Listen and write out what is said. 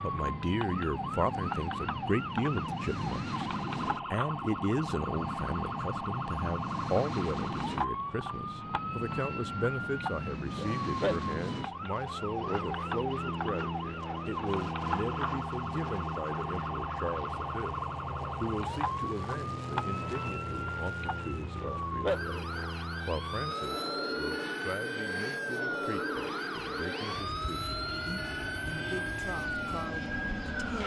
But my dear, your father thinks a great deal of the Chipmunks. And it is an old family custom to have all the relatives here at Christmas. For the countless benefits I have received at your hands, my soul overflows with gratitude. It will never be forgiven by the Emperor Charles V, who will seek to avenge the indignity offered to his Austrian brother, while Francis will gladly make it a pretext for breaking his truce. The big trough called